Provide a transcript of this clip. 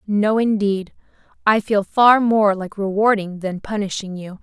No, indeed. I feel far more like rewarding than punishing you.